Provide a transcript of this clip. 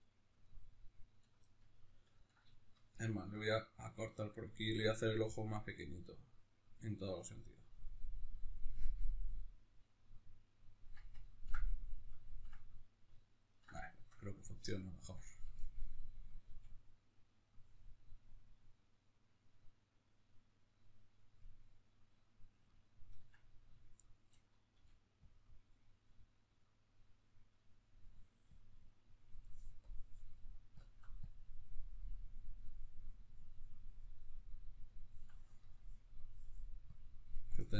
Es más, le voy a cortar por aquí y le voy a hacer el ojo más pequeñito en todos los sentidos. Vale, creo que funciona mejor.